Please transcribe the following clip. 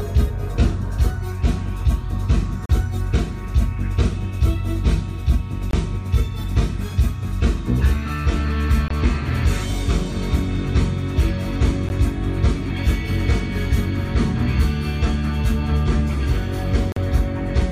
(no speech)